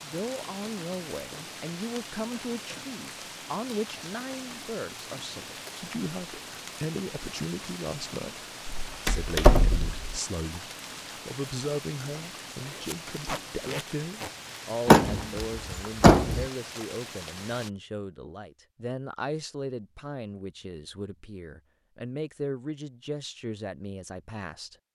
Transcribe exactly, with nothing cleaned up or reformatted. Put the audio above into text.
Go on your way, and you will come to a tree on which nine birds are sitting. Did you have any opportunity last night? Said Lady Edmund slowly, of observing her and Jacob Delafield? All had doors and windows carelessly open, and none showed the light. Then isolated pine witches would appear, and make their rigid gestures at me as I passed.